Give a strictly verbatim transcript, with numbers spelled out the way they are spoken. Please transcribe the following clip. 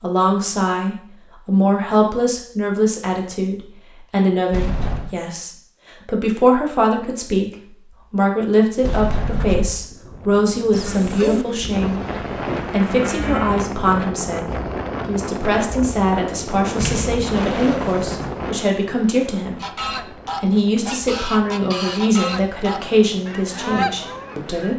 a long sigh, a more helpless, nerveless attitude, and another yes. But before her father could speak, Margaret lifted up her face, rosy with some beautiful shame, and fixing her eyes upon him, said he was depressed and sad at this partial cessation of an intercourse which had become dear to him, and he used to sit pondering over the reason that could have occasioned this change. Lieutenant,